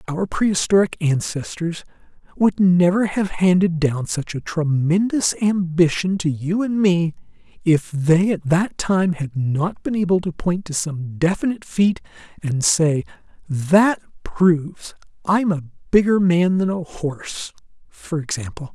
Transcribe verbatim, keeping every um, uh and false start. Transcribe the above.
Our prehistoric ancestors would never have handed down such a tremendous ambition to you and me if they at that time had not been able to point to some definite feat and say, that proves I'm a bigger man than a horse, for example.